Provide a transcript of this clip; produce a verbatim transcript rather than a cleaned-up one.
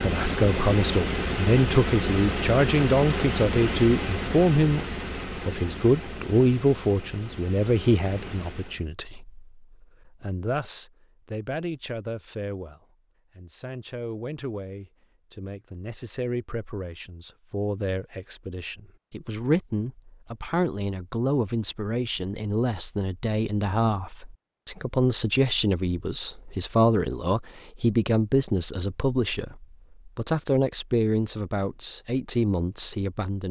Velasco promised all, and then took his leave, charging Don Quixote to inform him of his good or evil fortunes whenever he had an opportunity. And thus they bade each other farewell, and Sancho went away to make the necessary preparations for their expedition. It was written, apparently in a glow of inspiration, in less than a day and a half. Upon the suggestion of Ebus, his father-in-law, he began business as a publisher, but after an experience of about eighteen months he abandoned